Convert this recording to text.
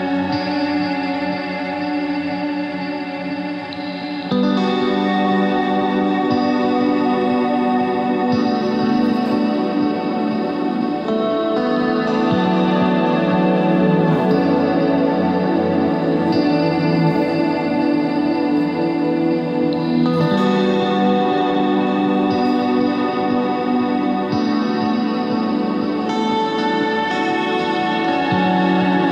(no speech)